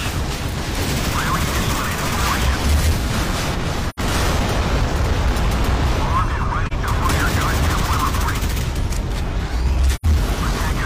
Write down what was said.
(no speech)